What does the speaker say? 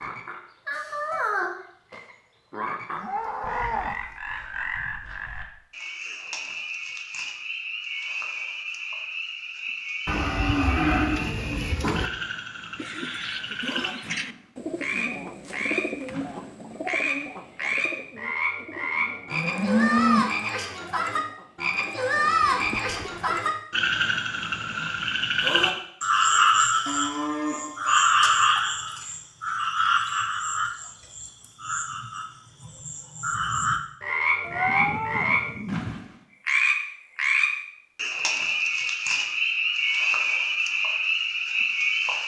(no speech)